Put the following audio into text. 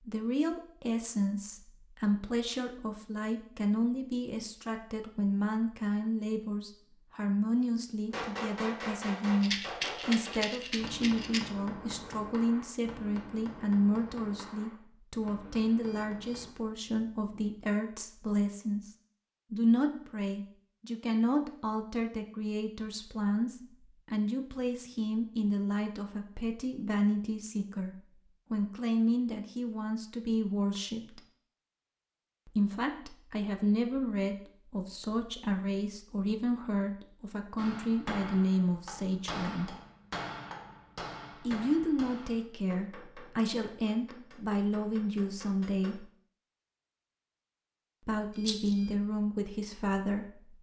The real essence and pleasure of life can only be extracted when mankind labors harmoniously together as a unit, instead of each individual struggling separately and murderously to obtain the largest portion of the earth's blessings. Do not pray. You cannot alter the Creator's plans, and you place him in the light of a petty vanity seeker when claiming that he wants to be worshipped. In fact, I have never read of such a race or even heard of a country by the name of Sageland. If you do not take care, I shall end by loving you someday. About leaving the room with his father,